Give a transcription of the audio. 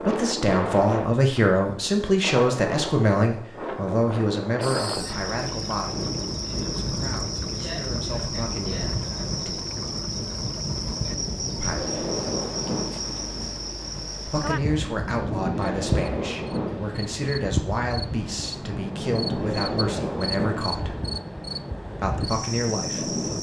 But this downfall of a hero simply shows that Esquemeling, although he was a member of the piratical body, was proud to consider himself a buccaneer. Buccaneers were outlawed by the Spanish and were considered as wild beasts to be killed without mercy whenever caught. About the buccaneer life.